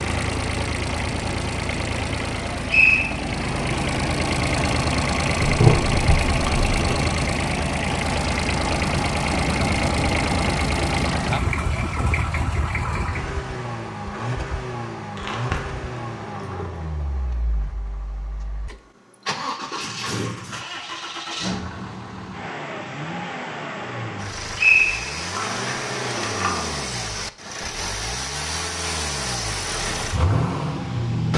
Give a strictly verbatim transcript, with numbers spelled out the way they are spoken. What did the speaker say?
(no speech)